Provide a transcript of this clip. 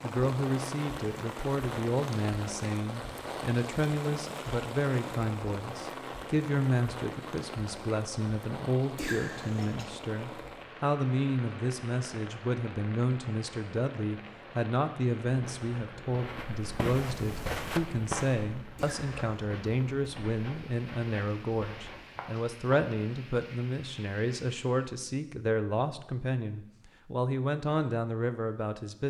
The girl who received it reported the old man as saying, in a tremulous but very kind voice, "Give your master the Christmas blessing of an old Puritan minister." How the meaning of this message would have been known to Mr. Dudley had not the events we have told disclosed it, who can say? Thus encounter a dangerous wind in a narrow gorge, and was threatening to put the missionaries ashore to seek their lost companion, while he went on down the river about his business.